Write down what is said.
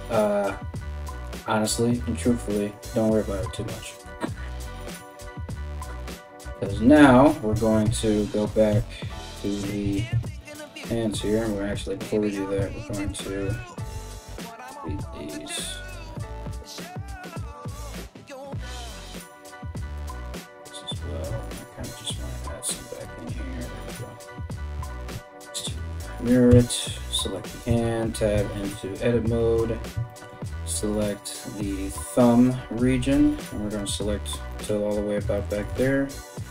honestly and truthfully, don't worry about it too much. Because now we're going to go back to the hands here. We're actually, before we do that, we're going to delete these. This as well. I kind of just want to add some back in here. There we go. Mirror it, select the hand, tab into edit mode, select the thumb region, and we're going to select till all the way about back there.